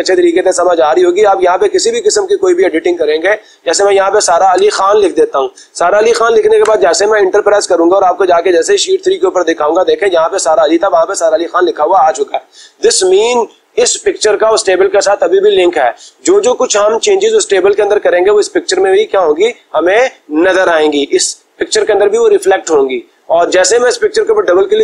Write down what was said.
अच्छे तरीके से समझ आ रही होगी। आप यहाँ पे किसी भी किस्म की कोई भी एडिटिंग करेंगे, जैसे मैं यहाँ पे सारा अली खान लिख देता हूँ। सारा अली खान लिखने के बाद जैसे मैं इंटर प्रेस करूंगा और आपको जाके जैसे शीट 3 के ऊपर दिखाऊंगा, देखें यहाँ पे सारा अली था, वहां पे सारा अली खान लिखा हुआ आ चुका है। दिस मीन इस पिक्चर का उस टेबल के साथ अभी भी लिंक है। जो कुछ हम चेंजेस उस टेबल के अंदर करेंगे वो इस पिक्चर में भी क्या होगी, हमें नजर आएंगी, इस पिक्चर के अंदर भी वो रिफ्लेक्ट होंगी। और जैसे मैं इस पिक्चर के ऊपर डबल क्लिक